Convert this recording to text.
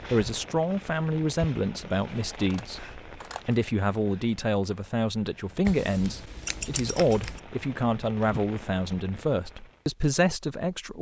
There is a strong family resemblance about misdeeds, and if you have all the details of 1,000 at your finger ends, it is odd if you can't unravel the 1,001st. It is possessed of extraordinary